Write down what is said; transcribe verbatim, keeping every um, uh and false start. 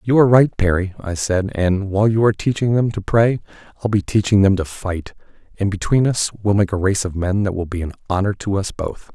"You are right, Perry," I said, "and while you are teaching them to pray, I'll be teaching them to fight. And between us, we'll make a race of men that will be an honor to us both."